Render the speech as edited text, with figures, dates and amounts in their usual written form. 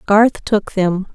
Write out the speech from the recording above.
Garth took them.